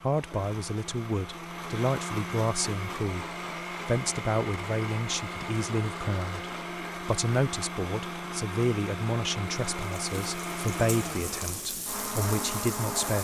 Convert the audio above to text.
Hard by was a little wood, delightfully grassy and cool, fenced about with railings she could easily have climbed, but a notice board, severely admonishing trespassers, forbade the attempt, on which he did not spare